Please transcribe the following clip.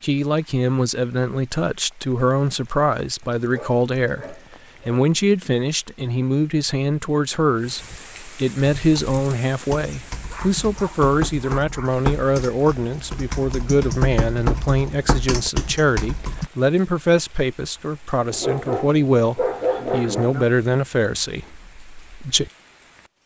She, like him, was evidently touched, to her own surprise, by the recalled air, and when she had finished, and he moved his hand towards hers, it met his own halfway. Whoso prefers either matrimony or other ordinance before the good of man and the plain exigence of charity, let him profess Papist or Protestant or what he will, he is no better than a Pharisee.